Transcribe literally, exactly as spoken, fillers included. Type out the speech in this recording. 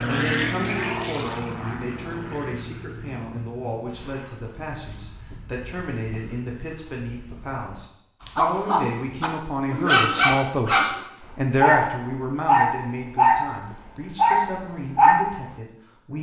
When they were coming to the court overview, they turned toward a secret panel in the wall which led to the passage that terminated in the pits beneath the palace. On one day we came upon a herd of small folks, and thereafter we were mounted and made good time. Reached the submarine undetected,